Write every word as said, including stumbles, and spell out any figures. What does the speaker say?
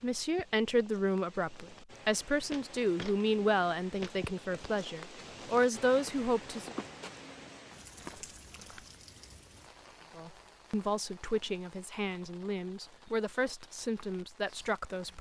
Monsieur entered the room abruptly, as persons do who mean well and think they confer pleasure, or as those who hope to... Convulsive twitching of his hands and limbs were the first symptoms that struck those